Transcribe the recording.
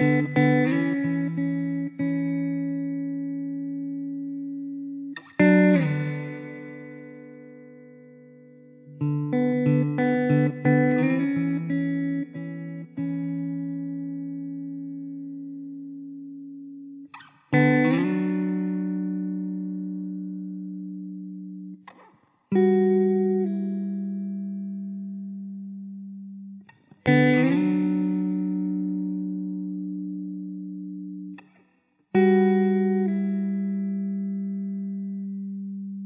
(no speech)